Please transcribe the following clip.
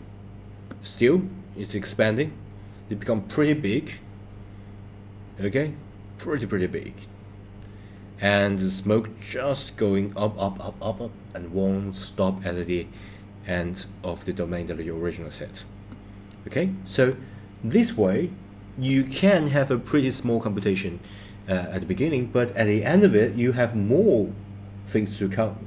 Still, it's expanding. It become pretty big. Okay, pretty big. And the smoke just going up, and won't stop at the end of the domain that you originally set. Okay, so this way you can have a pretty small computation at the beginning, but at the end of it you have more things to